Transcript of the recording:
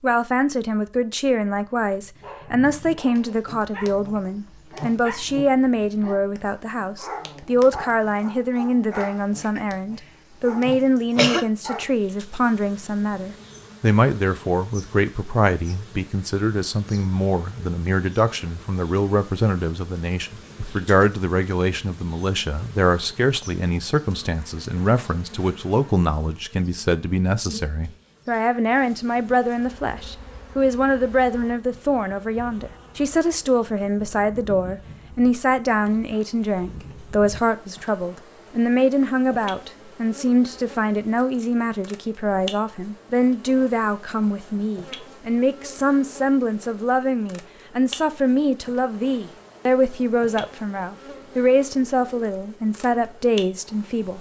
Ralph answered him with good cheer in like wise, and thus they came to the cot of the old woman, and both she and the maiden were without the house, the old carline hithering and thithering on some errand, the maiden leaning against a tree as if pondering some matter. They might therefore with great propriety be considered as something more than a mere deduction from the real representatives of the nation. With regard to the regulation of the militia, there are scarcely any circumstances in reference to which local knowledge can be said to be necessary. For I have an errand to my brother in the flesh, who is one of the brethren of the Thorn over yonder. She set a stool for him beside the door, and he sat down and ate and drank, though his heart was troubled. And the maiden hung about, and seemed to find it no easy matter to keep her eyes off him. Then do thou come with me, and make some semblance of loving me, and suffer me to love thee. Therewith he rose up from Ralph, who raised himself a little, and sat up dazed and feeble.